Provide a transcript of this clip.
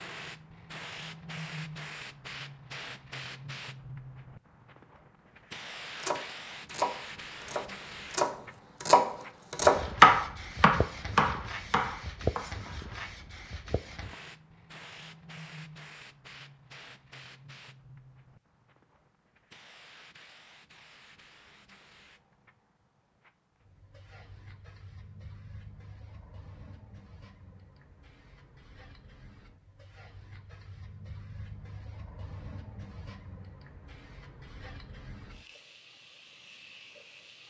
(no speech)